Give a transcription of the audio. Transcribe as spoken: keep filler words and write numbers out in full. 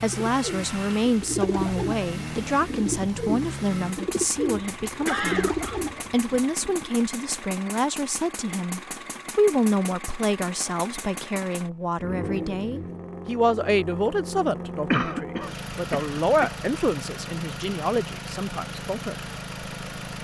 As Lazarus remained so long away, the Draken sent one of their number to see what had become of him. And when this one came to the spring, Lazarus said to him, "We will no more plague ourselves by carrying water every day." He was a devoted servant, Doctor Petrie, but the lower influences in his genealogy sometimes faltered.